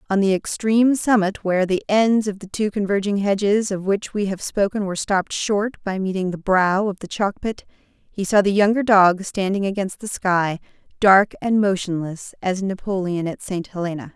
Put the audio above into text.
On the extreme summit, where the ends of the two converging hedges of which we have spoken were stopped short by meeting the brow of the chalk pit, he saw the younger dog standing against the sky, dark and motionless as Napoleon at St. Helena.